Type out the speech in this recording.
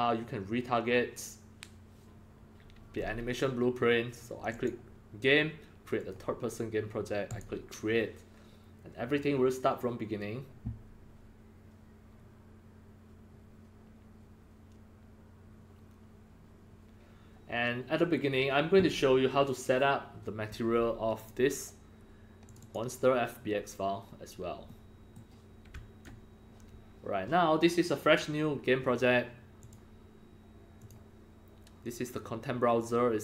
You can retarget the animation blueprint. So I click game, create a third-person game project. I click create, and everything will start from beginning. And at the beginning, I'm going to show you how to set up the material of this monster FBX file as well. Right now, this is a fresh new game project. This is the content browser.